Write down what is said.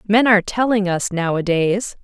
Men are telling us nowadays